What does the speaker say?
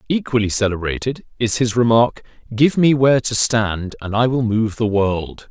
Equally celebrated is his remark, "Give me where to stand and I will move the world."